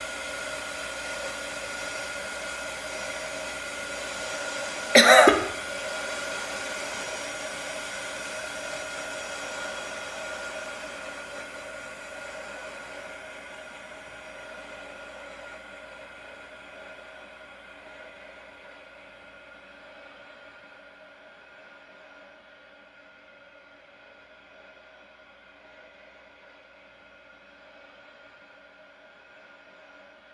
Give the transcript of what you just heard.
(no speech)